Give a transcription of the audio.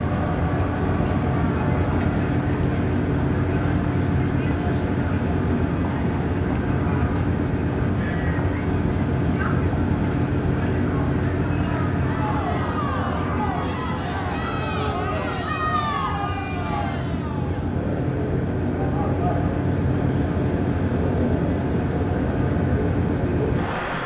(no speech)